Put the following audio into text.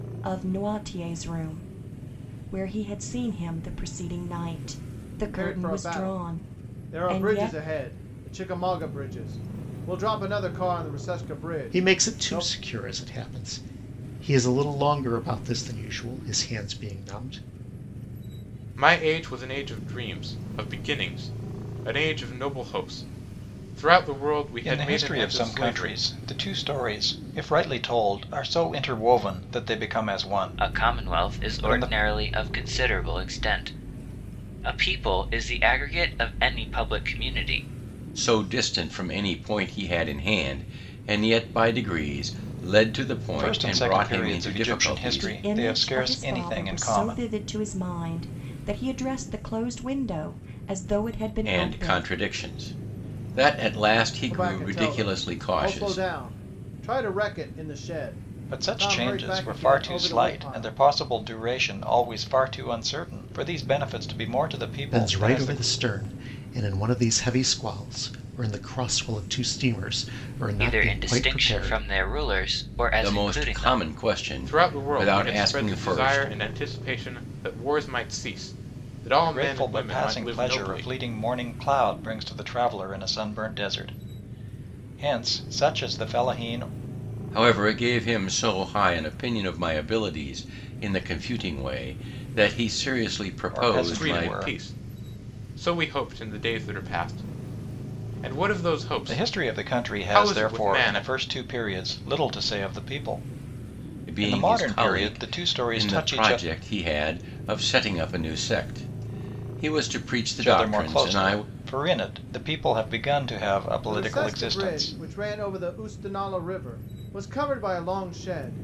of Noirtier's room, where he had seen him the preceding night. The curtain was drawn. There are bridges ahead. The Chickamauga bridges. We'll drop another car on the Reseska Bridge. He makes it too secure as it happens. He is a little longer about this than usual, his hands being numbed. My age was an age of dreams, of beginnings, an age of noble hopes. Throughout the world we had made an end of slavery. In the history of some countries, the two stories, if rightly told, are so interwoven that they become as one. A commonwealth is ordinarily of considerable extent. A people is the aggregate of any public community. So distant from any point he had in hand, and yet by degrees led to the point First and brought him into Egyptian history. They have scarce anything in common. So vivid to his mind that he addressed the closed window as though it had been opened. And contradictions. That at last he grew ridiculously cautious. I'll slow down. Try to wreck it in the shed. But such changes were far too slight, and their possible duration always far too uncertain, for these benefits to be more to the people. Bends right over the stern, and in one of these heavy squalls, or in the crosswell of two steamers, or in either in distinction from their rulers, or as the most common question throughout the world, without asking the desire and anticipation that wars might cease, that all men and women passing might live pleasure nobly. A fleeting morning cloud brings to the traveler in a sunburnt desert. Hence, such as the Fellaheen. However, it gave him so high an opinion of my abilities in the confuting way that he seriously proposed my peace. So we hoped in the days that are past. And what of those hopes? The history of the country has, therefore, in the first two periods, little to say of the people. Being in the modern period, the two stories touch each other. In the project he had of setting up a new sect. He was to preach the doctrines, and I... For in it, the people have begun to have a political existence. The Reseska Bridge, which ran over the Oostanala River, was covered by a long shed.